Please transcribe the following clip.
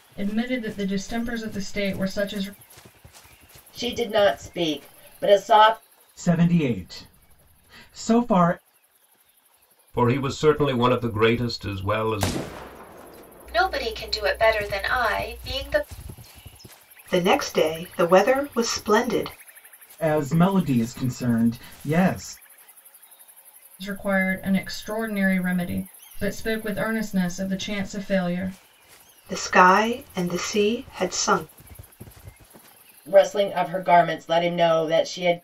admitted that the distempers of the state were such as... She did not speak, but a soft... 78. So far... For he was certainly one of the greatest as well as... Nobody can do it better than I, being the... The next day, the weather was splendid. As melody is concerned, yes. Required an extraordinary remedy, but spoke with earnestness of the chance of failure. The sky and the sea had sunk. Rustling of her garments let him know that she had...